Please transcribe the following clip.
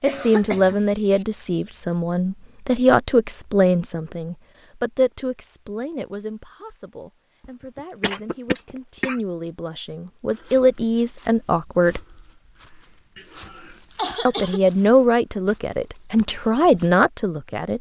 It seemed to Levin that he had deceived someone, that he ought to explain something, but that to explain it was impossible, and for that reason he was continually blushing, was ill at ease and awkward. Felt that he had no right to look at it, and tried not to look at it,